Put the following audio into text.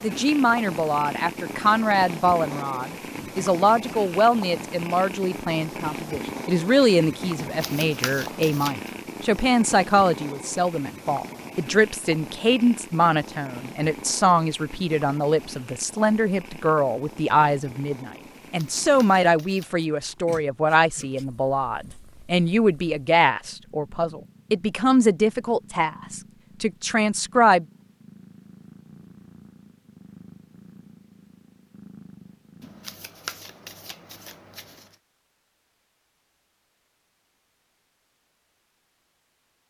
The G minor ballade, after Konrad Wallenrod, is a logical, well-knit, and largely planned composition. It is really in the keys of F major, A minor. Chopin's psychology was seldom at fault. It drips in cadenced monotone, and its song is repeated on the lips of the slender-hipped girl with the eyes of midnight. And so might I weave for you a story of what I see in the ballade, and you would be aghast or puzzled. It becomes a difficult task to transcribe